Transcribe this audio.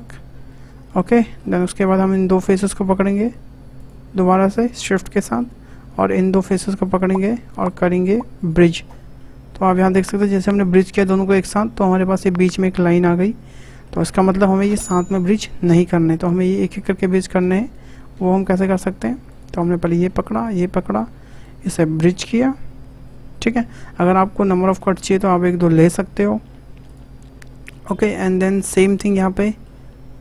Okay, then उसके बाद हम इन 2 फेसेस को पकड़ेंगे दोबारा से शिफ्ट के साथ और इन 2 फेसेस को पकड़ेंगे और करेंगे ब्रिज। तो आप यहाँ देख सकते हैं जैसे हमने ब्रिज किया दोनों को एक साथ, तो हमारे पास ये बीच में एक लाइन आ गई। तो इसका मतलब हमें ये साथ में ब्रिज नहीं करने, तो हमें ये एक एक करके ब्रिज करने हैं। वो हम कैसे कर सकते हैं, तो हमने पहले ये पकड़ा, इसे ब्रिज किया। ठीक है, अगर आपको नंबर ऑफ कट चाहिए तो आप 1-2 ले सकते हो। Okay, and then same thing यहाँ पे